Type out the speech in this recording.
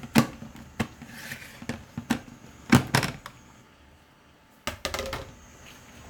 (no speech)